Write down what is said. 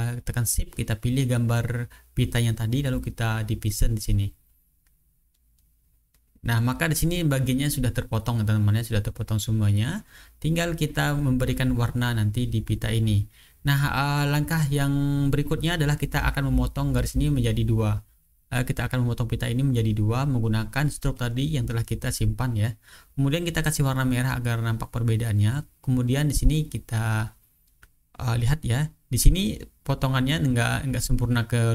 tekan shift, kita pilih gambar pitanya tadi, lalu kita division di sini. Nah, maka di sini bagiannya sudah terpotong teman-teman, sudah terpotong semuanya. Tinggal kita memberikan warna nanti di pita ini. Nah, langkah yang berikutnya adalah kita akan memotong garis ini menjadi 2. Kita akan memotong pita ini menjadi 2 menggunakan stroke tadi yang telah kita simpan ya. Kemudian kita kasih warna merah agar nampak perbedaannya. Kemudian di sini kita lihat ya. Di sini potongannya enggak sempurna ke